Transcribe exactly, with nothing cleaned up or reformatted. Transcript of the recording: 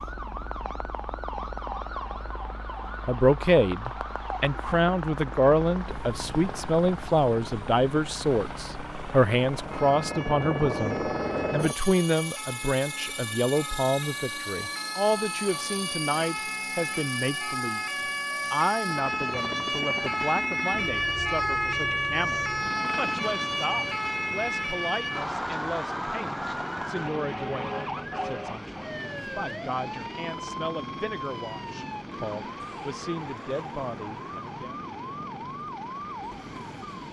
a brocade, and crowned with a garland of sweet-smelling flowers of divers sorts, her hands crossed upon her bosom, and between them a branch of yellow palm of victory. All that you have seen tonight has been make-believe. I'm not the woman to let the black of my name suffer for such a camel, much less die, less politeness and less paint, Senora Duena, said Sancho. By God, your hands smell of vinegar wash. Paul was seeing the dead body of